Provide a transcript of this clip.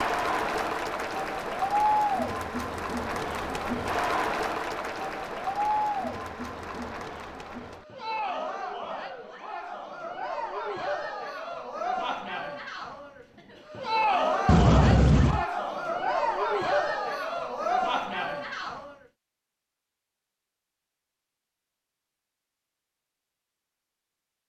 (no speech)